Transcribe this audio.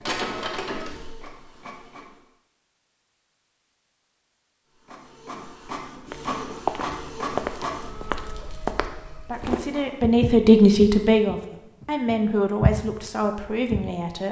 But consider it beneath her dignity to beg of you." And men who had always looked so approvingly at her